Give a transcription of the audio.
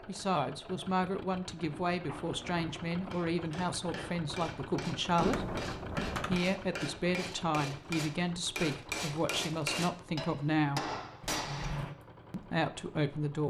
Besides, was Margaret one to give way before strange men or even household friends like the cook and Charlotte? Here, at this bed of time, he began to speak of what she must not think of now. Out to open the door.